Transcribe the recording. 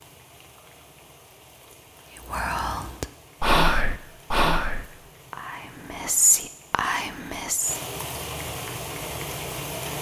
World. I miss you.